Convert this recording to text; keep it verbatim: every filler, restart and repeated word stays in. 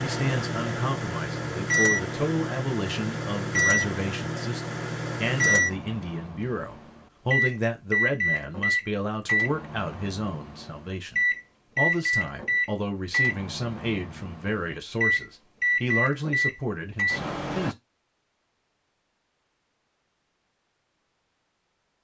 He stands uncompromisingly for the total abolition of the reservation system and of the Indian Bureau, holding that the red man must be allowed to work out his own salvation. All this time, although receiving some aid from various sources, he largely supported himself.